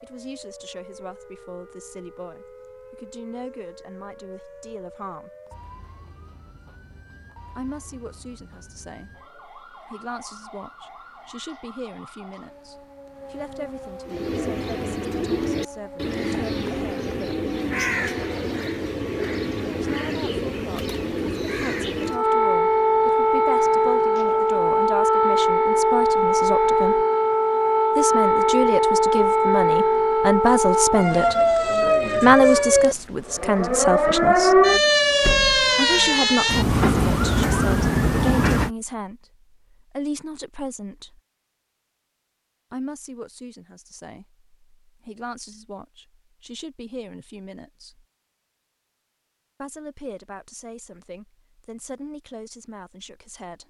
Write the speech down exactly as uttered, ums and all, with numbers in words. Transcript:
It was useless to show his wrath before this silly boy, who could do no good and might do a deal of harm. I must see what Susan has to say. He glanced at his watch. She should be here in a few minutes. He left everything to me, so clever Sister Thomas's servant was serving the hair of the book. It was now about four o'clock, and Cuthbert fancied that after all, it would be best to boldly ring at the door and ask admission in spite of Missus Octagon. This meant that Juliet was to give the money, and Basil to spend it. Mallow was disgusted with this candid selfishness. "I wish you had not come, Cuthbert," she said, again taking his hand. "At least not at present." I must see what Susan has to say. He glanced at his watch. She should be here in a few minutes. Basil appeared about to say something, then suddenly closed his mouth and shook his head.